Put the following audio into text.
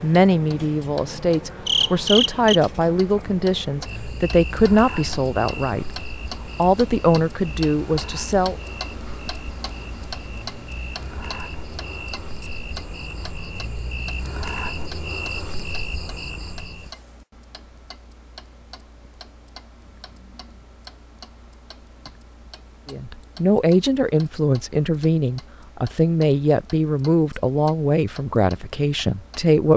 Many medieval estates were so tied up by legal conditions that they could not be sold outright. All that the owner could do was to sell no agent or influence intervening. A thing may yet be removed a long way from gratification. What